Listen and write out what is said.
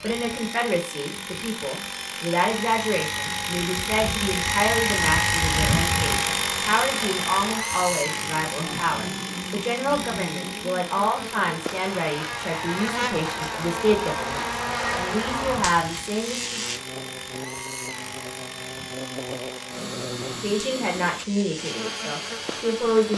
But in the Confederacy, the people, without exaggeration, may be said to be entirely the masters of their own fate, powers being almost always survival of power. The general government will at all times stand ready to check the usurpations of the state government, and these will have the same dispensation had not communicated itself to oppose the